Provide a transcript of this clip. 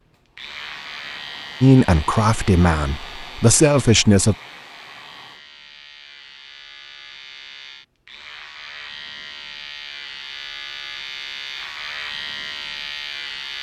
mean and crafty man, the selfishness of